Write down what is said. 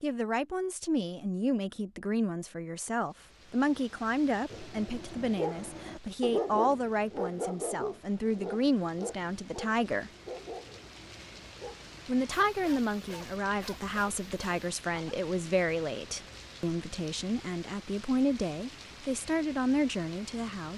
Give the ripe ones to me, and you may keep the green ones for yourself. The monkey climbed up and picked the bananas, but he ate all the ripe ones himself and threw the green ones down to the tiger. When the tiger and the monkey arrived at the house of the tiger's friend, it was very late. The invitation, and at the appointed day, they started on their journey to the house